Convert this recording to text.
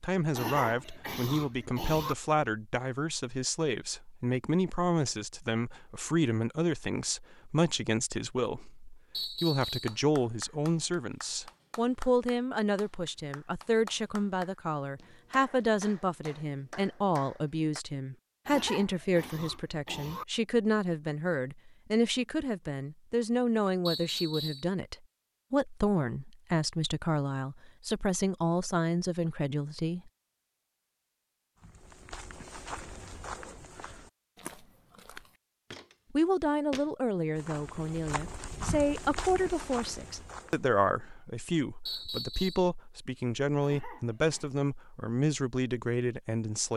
time has arrived when he will be compelled to flatter divers of his slaves, and make many promises to them of freedom and other things, much against his will. He will have to cajole his own servants. One pulled him, another pushed him, a third shook him by the collar, 6 buffeted him, and all abused him. Had she interfered for his protection, she could not have been heard, and if she could have been, there's no knowing whether she would have done it. "What thorn?" asked Mr. Carlyle, suppressing all signs of incredulity. "We will dine a little earlier, though, Cornelia. Say 6:15. There are a few, but the people, speaking generally, and the best of them, are miserably degraded and enslaved.